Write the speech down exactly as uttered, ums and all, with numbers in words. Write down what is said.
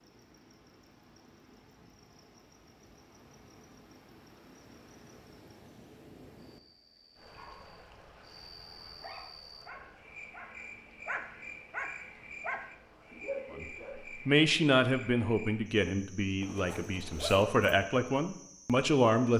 May she not have been hoping to get him to be like a beast himself or to act like one? Much alarmed lest